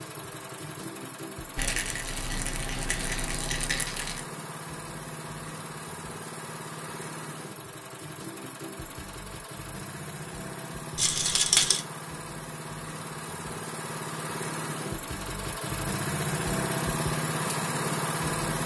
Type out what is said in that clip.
(no speech)